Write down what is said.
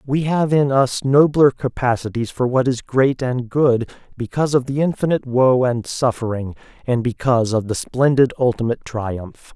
We have in us nobler capacities for what is great and good because of the infinite woe and suffering, and because of the splendid ultimate triumph.